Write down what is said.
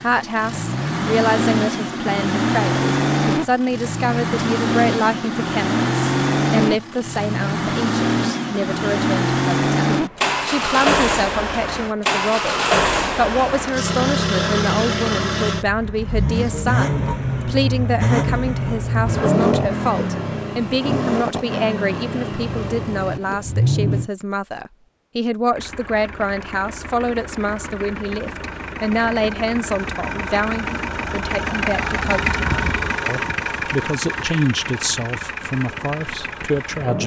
Harthouse, realizing that his plan had failed, suddenly discovered that he had a great liking for camels, and left the same hour for Egypt, never to return to Cape Town. She plumed herself on catching one of the robbers, but what was her astonishment when the old woman, who had bound to be her dear son, pleading that her coming to his house was not her fault, and begging him not to be angry even if people did know at last that she was his mother. He had watched the Gradgrind house, followed its master when he left, and now laid hands on Tom, vowing he would take him back to Coketown. Because it changed itself from a farce to a tragedy.